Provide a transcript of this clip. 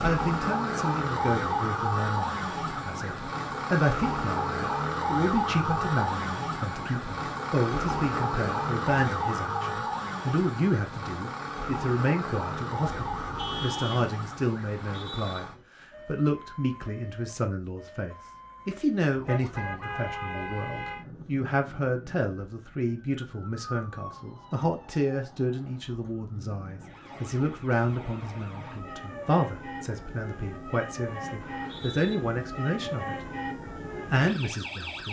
I've been telling some little girl reading their mind, I said, and I think now it will be cheaper to marry her than to keep her. Bolt has been compelled to abandon his action, and all you have to do is to remain quiet at the hospital. Mr. Harding still made no reply, but looked meekly into his son-in-law's face. If you know anything of the fashionable world, you have heard tell of the 3 beautiful Miss Herncastles. A hot tear stood in each of the warden's eyes as he looked round upon his married daughter. Father, says Penelope, quite seriously, there's only one explanation of it. And Mrs. Brentford,